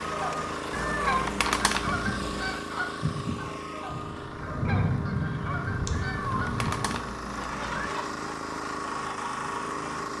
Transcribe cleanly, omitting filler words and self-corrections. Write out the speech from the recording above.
(no speech)